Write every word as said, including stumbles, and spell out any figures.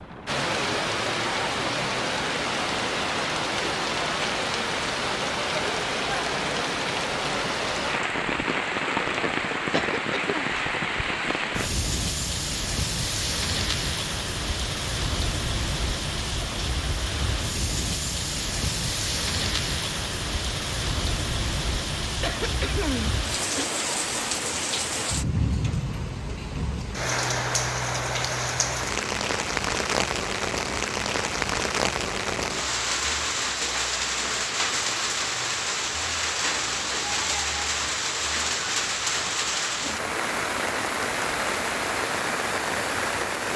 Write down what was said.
(no speech)